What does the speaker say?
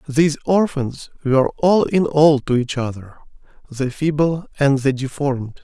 These orphans were all in all to each other, the feeble and the deformed.